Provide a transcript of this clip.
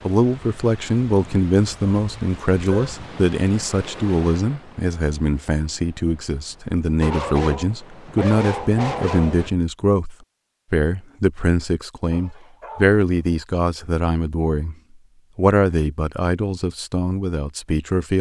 A little reflection will convince the most incredulous that any such dualism, as has been fancied to exist in the native religions, could not have been of indigenous growth. "Fair," the prince exclaimed, "verily these gods that I am adoring, what are they but idols of stone without speech or feeling?